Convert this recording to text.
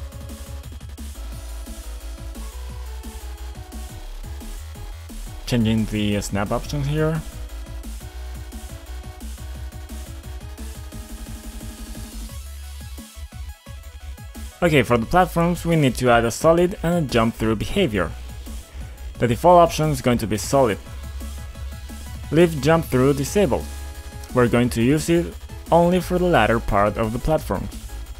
Changing the snap options here. Okay, for the platforms we need to add a solid and a jump through behavior. The default option is going to be solid. Leave jump through disabled. We're going to use it only for the latter part of the platform.